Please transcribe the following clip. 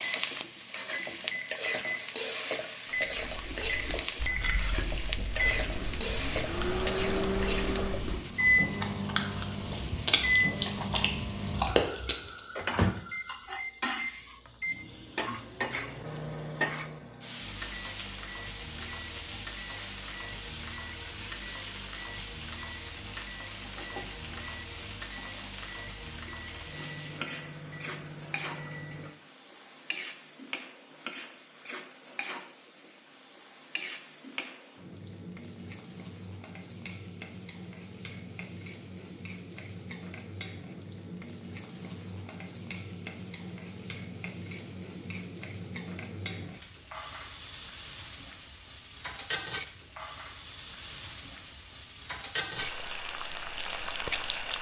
(no speech)